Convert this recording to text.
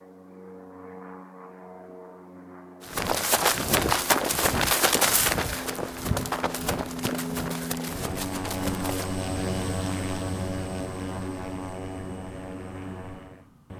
(no speech)